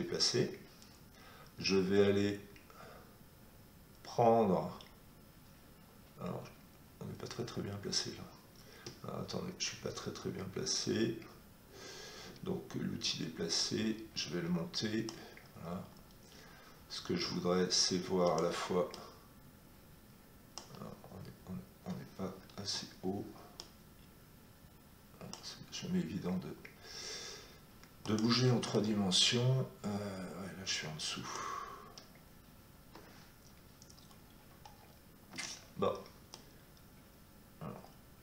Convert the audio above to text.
déplacer. Je vais aller prendre... Alors, on n'est pas très bien placé là. Alors, attendez, je ne suis pas très bien placé. Donc l'outil déplacé, je vais le monter. Voilà. Ce que je voudrais, c'est voir à la fois... Alors, on n'est pas assez haut. C'est jamais évident de bouger en 3 dimensions. Ouais, là je suis en dessous. Bon. Alors,